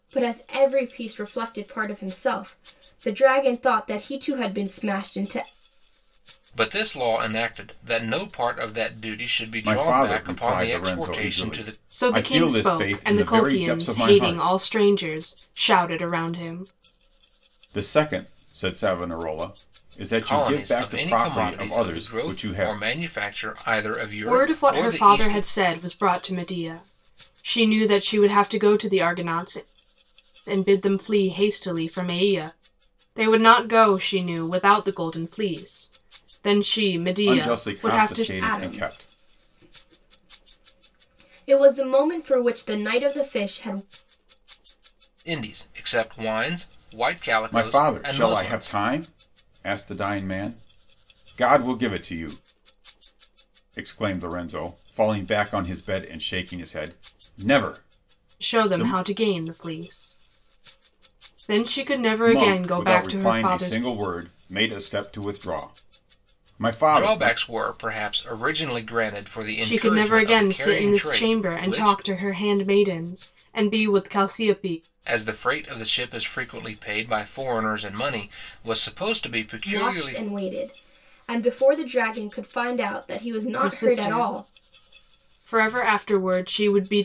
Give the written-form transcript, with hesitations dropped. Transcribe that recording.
But as every piece reflected part of himself, the dragon thought that he too had been smashed into. But this law enacted that no part of that duty should be drawn back upon the exportation to the... So the king spoke, and the Colchians, hating all strangers, shouted around him. The second, said Savonarola, is that you give back the property of others which you have. Or manufacture either of Europe. Word of what her father had said was brought to Medea. She knew that she would have to go to the Argonauts and bid them flee hastily from Aea. They would not go, she knew, without the golden fleece. Then she, Medea, would have to and kept. It was the moment for which the Knight of the Fish had... Indies, except wines, white calicos, my father, and shall muslins. I have time? Asked the dying man. God will give it to you, exclaimed Lorenzo, falling back on his bed and shaking his head. Never. Show them how to gain the fleece. Then she could never again go back to her father's... Without replying a single word, made a step to withdraw. My father... Drawbacks were, perhaps, originally granted for the encouragement of the carrying trade. She could never again sit in this chamber and talk to her handmaidens, and be with Chalciope. As the freight of the ship is frequently paid by foreigners in money, was supposed to be peculiarly... Watched and waited, and before the dragon could find out that he was not hurt at all... Forever afterward she would be